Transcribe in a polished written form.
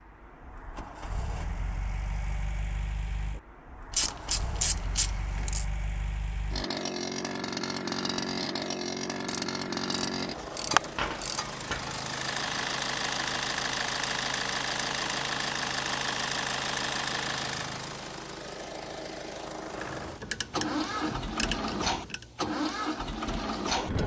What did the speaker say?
(no speech)